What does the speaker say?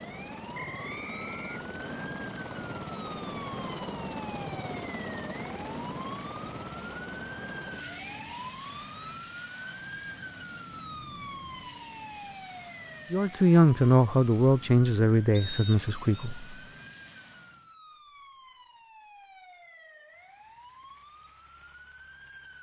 "You are too young to know how the world changes every day," said Mrs. Creakle.